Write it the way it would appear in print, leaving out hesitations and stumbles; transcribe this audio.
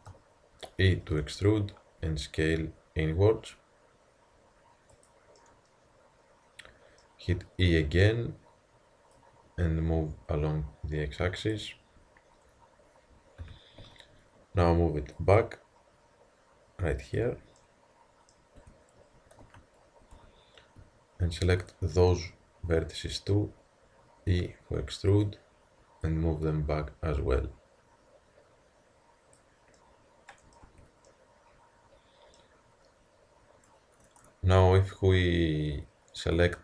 E to extrude and scale inwards. Hit E again and move along the x-axis. Now move it back right here and select those vertices too, E for extrude, and move them back as well. Now if we select